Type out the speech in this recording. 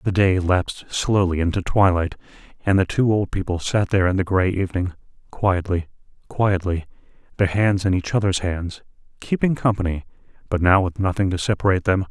The day lapsed slowly into twilight, and the two old people sat there in the gray evening, quietly, their hands in each other's hands, keeping company, but now with nothing to separate them